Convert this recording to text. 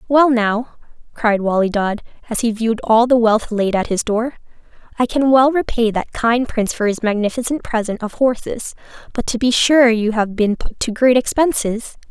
"Well now," cried Wali Dad, as he viewed all the wealth laid at his door, "I can well repay that kind prince for his magnificent present of horses, but to be sure you have been put to great expenses."